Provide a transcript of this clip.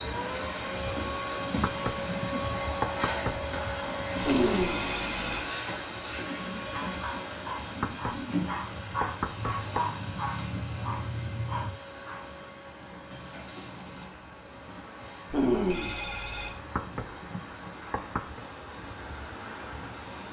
(no speech)